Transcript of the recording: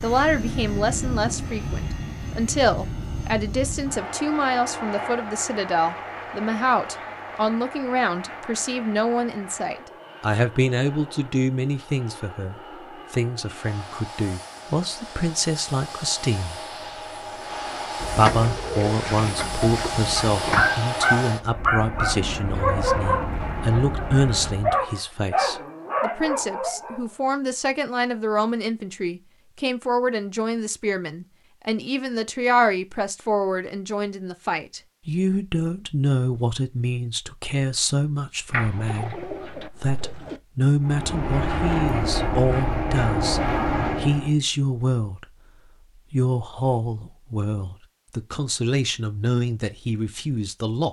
The latter became less and less frequent, until, at a distance of 2 miles from the foot of the citadel, the Mahout, on looking round, perceived no one in sight. I have been able to do many things for her, things a friend could do. Was the princess like Christine? Baba all at once pulled herself into an upright position on his knee, and looked earnestly into his face. The princeps, who formed the second line of the Roman infantry, came forward and joined the spearmen, and even the triarii pressed forward and joined in the fight. You don't know what it means to care so much for a man, that no matter what he is or does, he is your world, your whole world. The consolation of knowing that he refused the lot